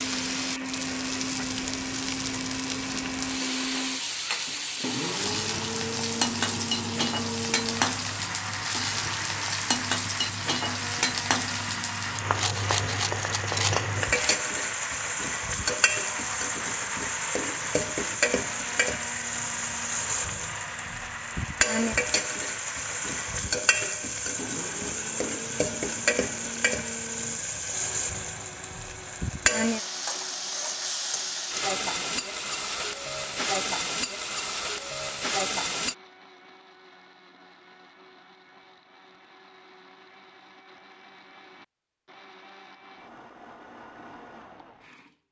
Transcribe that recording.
(no speech)